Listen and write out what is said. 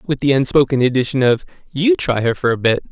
with the unspoken addition of, "You try her for a bit."